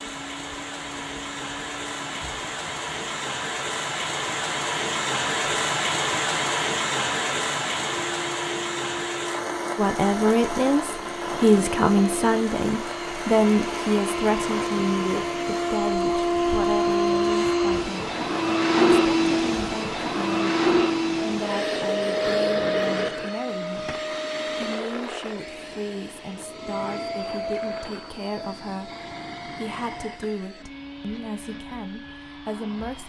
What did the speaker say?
Whatever it is, he is coming Sunday. Then he has threatened me with the damage, whatever it is by that. I expected him back to me, and that I would be willing to marry him. He knew she would freeze and starve if he didn't take care of her. He had to do it as he can, as a mercy